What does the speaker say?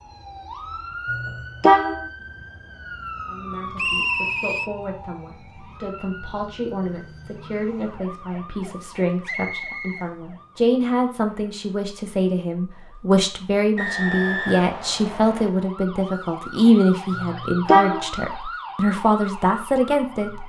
On the mantelpiece was put forward somewhat, stood some paltry ornament, secured in their place by a piece of string stretched in front of them. Jane had something she wished to say to him, wished very much indeed, yet she felt it would have been difficult even if he had encouraged her. And her father's that set against it.